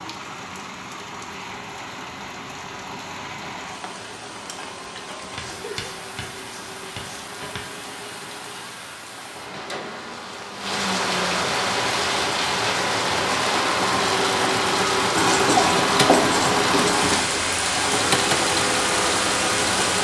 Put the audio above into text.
(no speech)